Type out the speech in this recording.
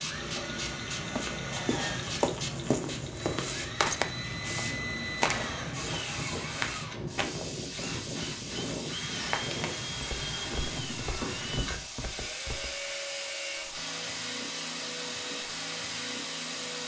(no speech)